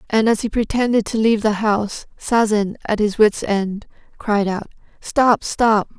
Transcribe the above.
And as he pretended to leave the house, Sazen, at his wit's end, cried out, "Stop, stop!